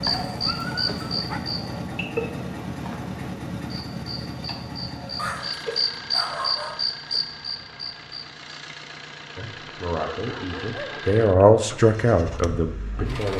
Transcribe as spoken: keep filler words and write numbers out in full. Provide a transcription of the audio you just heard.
Morocco, Egypt. They are all struck out of the botanical